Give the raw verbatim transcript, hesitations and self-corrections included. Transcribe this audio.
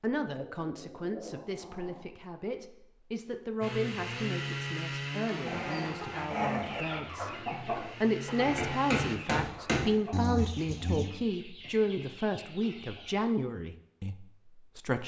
Another consequence of this prolific habit is that the robin has to make its nest earlier than most of our wild birds, and its nest has, in fact, been found near Torquay during the first week of January. Stretch